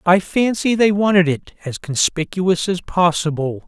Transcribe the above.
I fancy they wanted it as conspicuous as possible.